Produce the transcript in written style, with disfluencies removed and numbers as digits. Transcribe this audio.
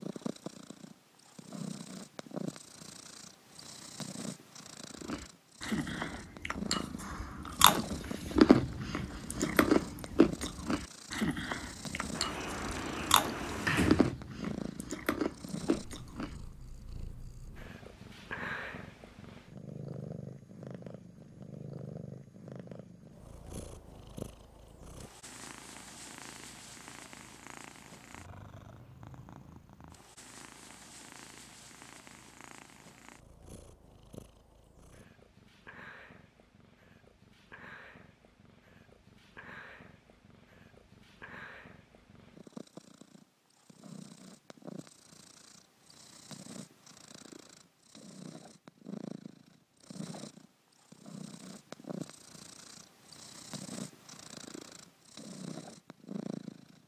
(no speech)